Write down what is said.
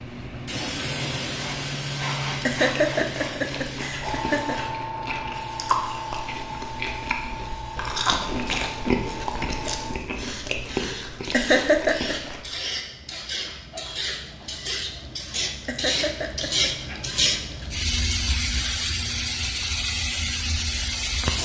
(no speech)